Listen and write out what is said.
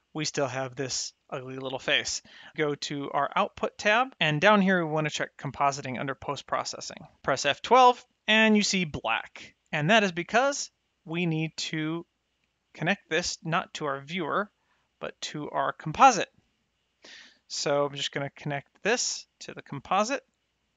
we still have this ugly little face. Go to our Output tab, and down here we want to check Compositing under Post-Processing. Press F12, and you see black. And that is because we need to connect this not to our viewer, but to our composite. So I'm just going to connect this to the composite,